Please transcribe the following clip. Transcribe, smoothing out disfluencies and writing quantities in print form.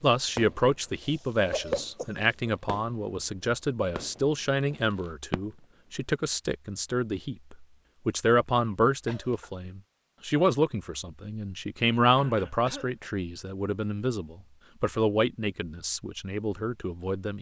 Thus she approached the heap of ashes, and acting upon what was suggested by a still shining ember or two, she took a stick and stirred the heap, which thereupon burst into a flame. She was looking for something, and she came round by the prostrate trees that would have been invisible but for the white nakedness which enabled her to avoid them easily.